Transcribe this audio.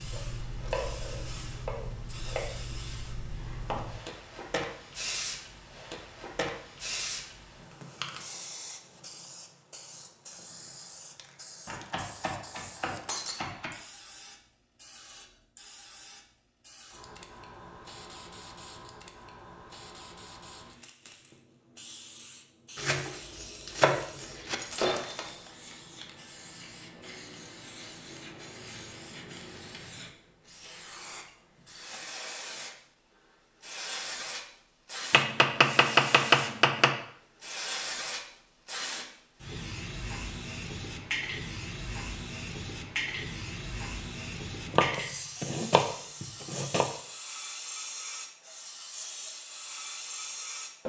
(no speech)